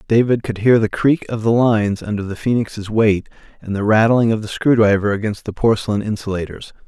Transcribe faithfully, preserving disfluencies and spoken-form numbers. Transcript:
David could hear the creak of the lines under the Phoenix's weight and the rattling of the screwdriver against the porcelain insulators.